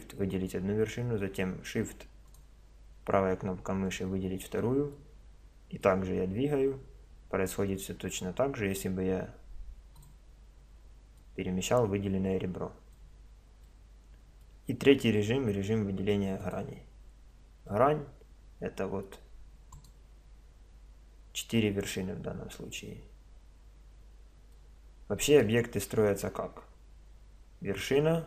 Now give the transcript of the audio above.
выделить одну вершину, затем Shift, правая кнопка мыши, выделить вторую. И также я двигаю. Происходит все точно так же, если бы я перемещал выделенное ребро. И третий режим, режим выделения граней. Грань — это вот 4 вершины в данном случае. Вообще объекты строятся как? Вершина,